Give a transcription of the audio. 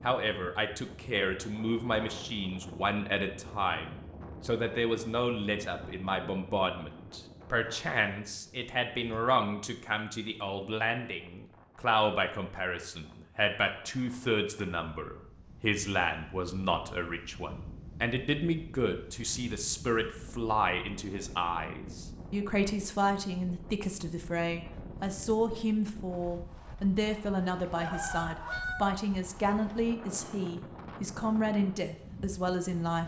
However, I took care to move my machines one at a time, so that there was no let-up in my bombardment. Perchance it had been wrong to come to the old landing. Clow, by comparison, had but 2/3 the number. His land was not a rich one. And it did me good to see the spirit fly into his eyes. Eucrates fighting in the thickest of the fray. I saw him fall, and there fell another by his side, fighting as gallantly as he, his comrade in death as well as in life.